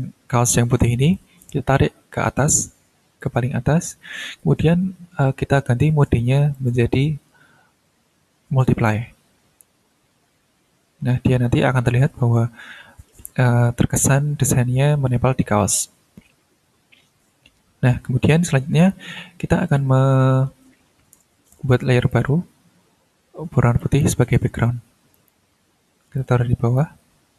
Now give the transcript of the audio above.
kaos yang putih ini kita tarik ke atas, ke paling atas, kemudian kita ganti modenya menjadi multiply. Nah, dia nanti akan terlihat bahwa terkesan desainnya menempel di kaos. Nah, kemudian selanjutnya kita akan membuat layer baru berwarna putih sebagai background. Kita taruh di bawah.